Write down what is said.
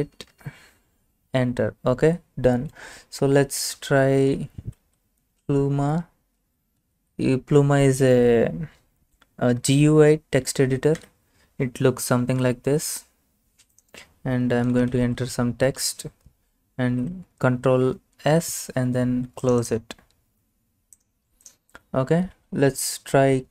hit enter. Okay, done. So let's try Pluma. Pluma is a GUI text editor. It looks something like this, and I'm going to enter some text and Control S and then close it. Okay, let's try